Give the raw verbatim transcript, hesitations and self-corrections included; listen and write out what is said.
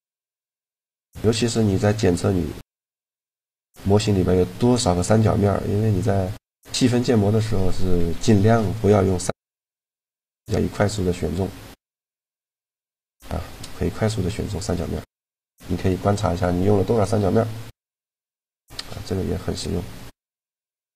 尤其是你在检测你模型里边有多少个三角面，因为你在细分建模的时候是尽量不要用三，要以快速的选中啊，可以快速的选中三角面。你可以观察一下你用了多少三角面啊，这个也很实用。